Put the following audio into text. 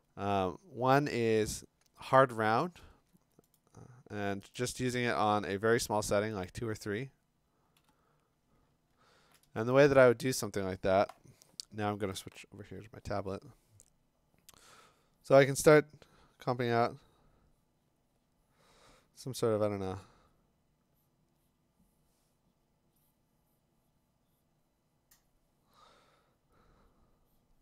One is hard round, and just using it on a very small setting like 2 or 3. And the way that I would do something like that, now I'm going to switch over here to my tablet. So I can start comping out some sort of, I don't know,